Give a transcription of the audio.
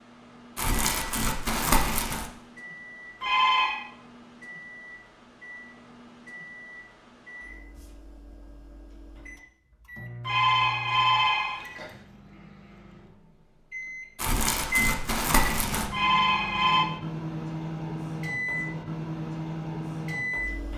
(no speech)